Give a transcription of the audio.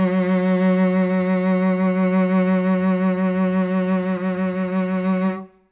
(no speech)